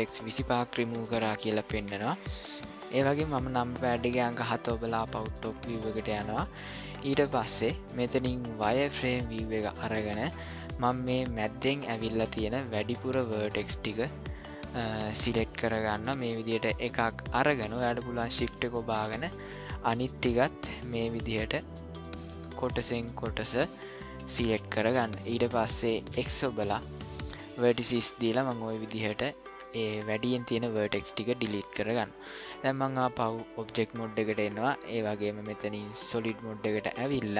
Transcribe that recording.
x25ක් remove කරා කියලා පෙන්නනවා. ඒ වගේ මම නම් පෑඩ් එකේ අංක 7 ඔබලා පව් ටොප් view එකට යනවා. ඊට පස්සේ මෙතනින් wireframe view එක අරගෙන මම මේ මැද්දෙන් ඇවිල්ලා තියෙන වැඩිපුර vertex ටික select කරගන්න මේ විදිහට එකක් අරගෙන ඔයාලට පුළුවන් shift එක ඔබාගෙන අනිත් ටිකත් මේ විදිහට කොටසෙන් කොටස select කරගන්න. ඊට පස්සේ x ඔබලා vertices දීලා මම ওই විදිහට ඒ වැඩියෙන් තියෙන vertex ටික delete කරගන්න. දැන් මම ආපහු object mode එකට එනවා. ඒ වගේම මෙතනින් solid mode එකට ඇවිල්ලා